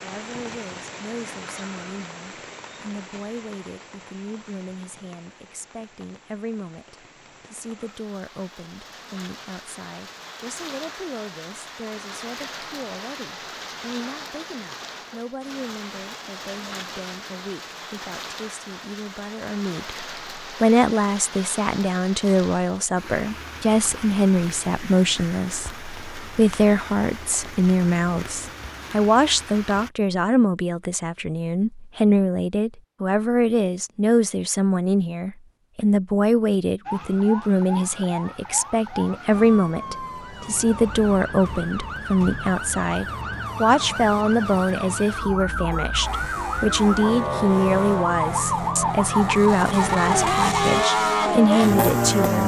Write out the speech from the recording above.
whoever it is knows there's someone in here, and the boy waited with the new broom in his hand, expecting every moment to see the door opened from the outside. Just a little below this, there is a sort of pool already, only not big enough. Nobody remembered that they had been a week without tasting either butter or meat. When at last they sat down to the royal supper, Jess and Henry sat motionless, with their hearts in their mouths. "I washed the doctor's automobile this afternoon," Henry related. "Whoever it is knows there's someone in here." And the boy waited with the new broom in his hand, expecting every moment to see the door opened from the outside. Watch fell on the bone as if he were famished, which indeed he nearly was, as he drew out his last package and handed it to her.